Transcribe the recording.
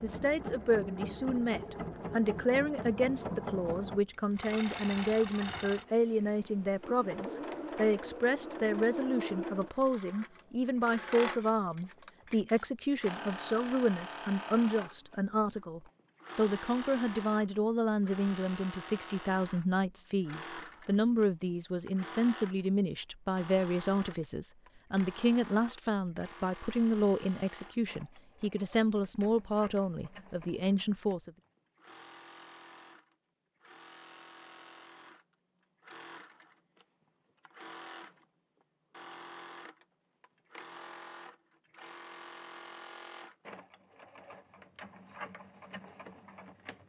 The states of Burgundy soon met, and declaring against the clause which contained an engagement for alienating their province, they expressed their resolution of opposing, even by force of arms, the execution of so ruinous and unjust an article. Though the Conqueror had divided all the lands of England into 60,000 knights' fees, the number of these was insensibly diminished by various artifices; and the king at last found that, by putting the law in execution, he could assemble a small part only of the ancient force of the